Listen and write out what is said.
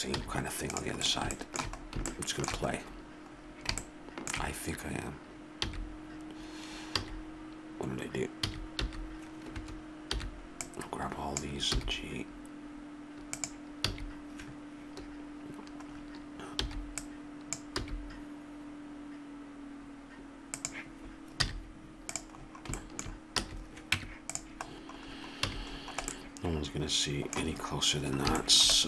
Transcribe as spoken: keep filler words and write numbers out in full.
Same kind of thing on the other side. I'm just gonna play. I think I am. What did I do? I'll grab all these and G. No one's gonna see any closer than that, so